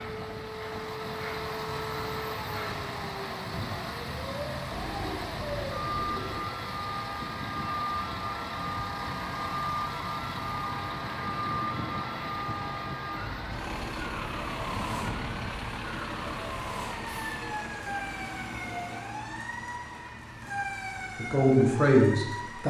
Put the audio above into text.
Golden phrase,